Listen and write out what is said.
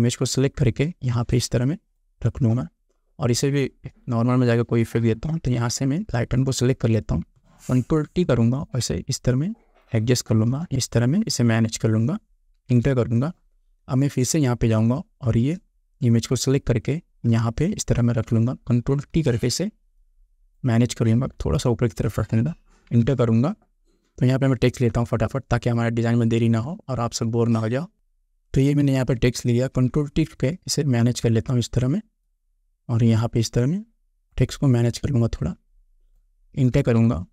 Image को select करके यहाँ पे इस तरह में रख लूँगा और इसे भी नॉर्मल में जाकर कोई इफेक्ट देता हूँ। तो यहाँ से मैं लाइटन को सिलेक्ट कर लेता हूँ, कंट्रोल टी करूँगा और इसे इस तरह में एडजस्ट कर लूँगा, इस तरह में इसे मैनेज कर लूँगा, इंटर कर लूँगा। अब मैं फिर से यहाँ पे जाऊँगा और ये इमेज को सिलेक्ट करके यहाँ पे इस तरह में रख लूँगा, कंट्रोल टी करके इसे मैनेज कर लूँगा, थोड़ा सा ऊपर की तरफ रखने का, इंटर करूँगा। तो यहाँ पे मैं टेक्स्ट लेता हूँ फटाफट ताकि हमारे डिज़ाइन में देरी ना हो और आप सब बोर ना हो जाओ। तो ये मैंने यहाँ पे टेक्स्ट लिया, कंट्रोल टी पे इसे मैनेज कर लेता हूँ इस तरह में और यहाँ पे इस तरह में टेक्स्ट को मैनेज कर लूँगा, थोड़ा इंटर करूँगा